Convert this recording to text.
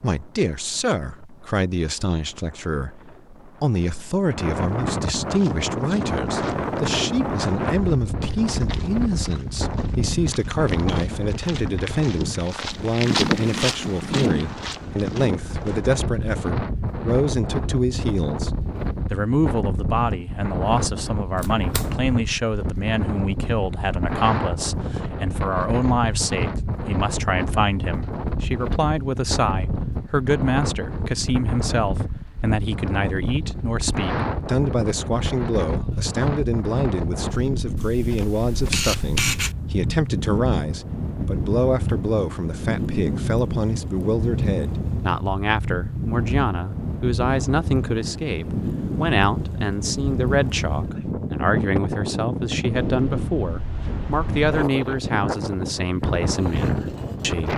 "My dear sir," cried the astonished lecturer, "on the authority of our most distinguished writers, the sheep is an emblem of peace and innocence." He seized a carving knife and attempted to defend himself, blind with ineffectual fury, and at length, with a desperate effort, rose and took to his heels. The removal of the body and the loss of some of our money plainly show that the man whom we killed had an accomplice, and for our own lives' sake, we must try and find him. She replied with a sigh, her good master, Cassim himself, and that he could neither eat nor speak. Stunned by the squashing blow, astounded and blinded with streams of gravy and wads of stuffing, he attempted to rise, but blow after blow from the fat pig fell upon his bewildered head. Not long after, Morgiana, whose eyes nothing could escape, went out and, seeing the red chalk, and arguing with herself as she had done before, marked the other neighbors' houses in the same place and manner. She